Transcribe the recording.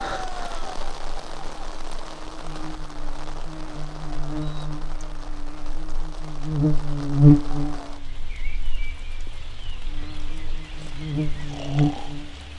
(no speech)